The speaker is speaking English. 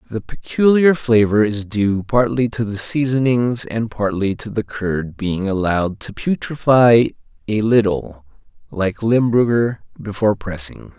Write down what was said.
The peculiar flavor is due partly to the seasonings and partly to the curd being allowed to putrefy a little, like Limburger, before pressing.